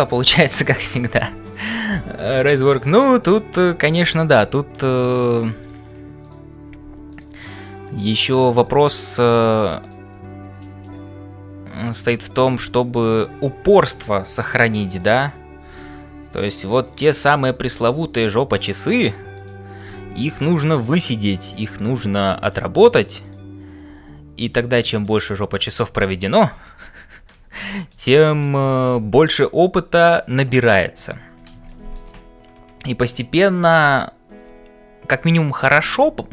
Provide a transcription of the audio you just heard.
получается, как всегда. Райзворк. Ну, тут, конечно, да, тут еще вопрос стоит в том, чтобы упорство сохранить, да? То есть вот те самые пресловутые жопа-часы, их нужно высидеть, их нужно отработать. И тогда, чем больше жопа-часов проведено, тем больше опыта набирается. И постепенно, как минимум, хорошо